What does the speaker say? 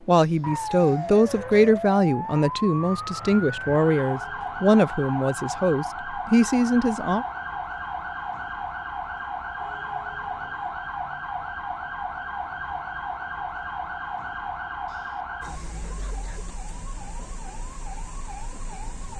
while he bestowed those of greater value on the two most distinguished warriors, one of whom was his host, he seasoned his